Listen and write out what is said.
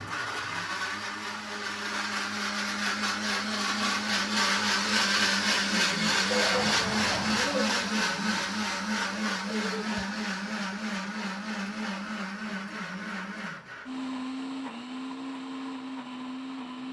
(no speech)